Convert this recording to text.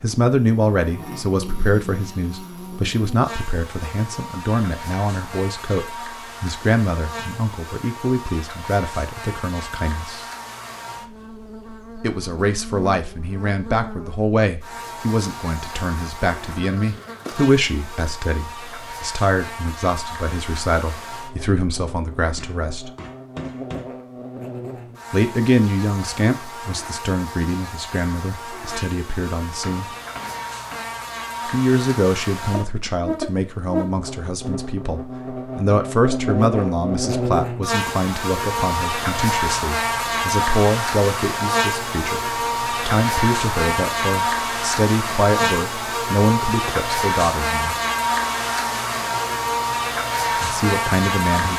His mother knew already, so was prepared for his news, but she was not prepared for the handsome adornment now on her boy's coat. His grandmother and uncle were equally pleased and gratified at the colonel's kindness. It was a race for life, and he ran backward the whole way. He wasn't going to turn his back to the enemy. "Who is she?" asked Teddy. As tired and exhausted by his recital, he threw himself on the grass to rest. "Late again, you young scamp," was the stern greeting of his grandmother as Teddy appeared on the scene. 2 years ago she had come with her child to make her home amongst her husband's people, and though at first her mother-in-law, Mrs. Platt, was inclined to look upon her contemptuously as a poor, delicate, useless creature, time proved to her that for steady, quiet work no one could eclipse their daughter-in-law. "And see what kind of a man he